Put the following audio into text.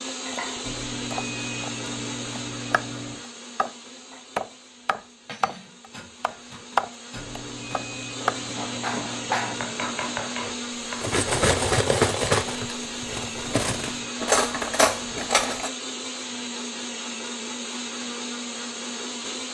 (no speech)